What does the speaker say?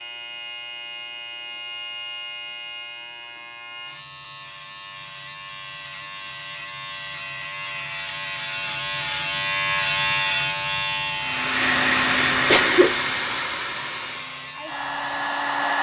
(no speech)